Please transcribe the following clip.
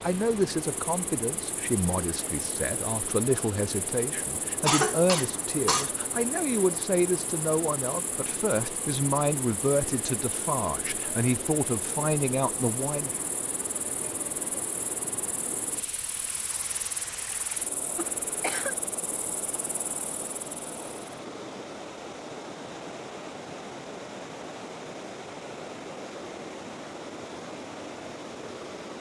"I know this is a confidence," she modestly said, after a little hesitation, and in earnest tears. "I know you would say this to no one else." But first his mind reverted to Defarge, and he thought of finding out the wine.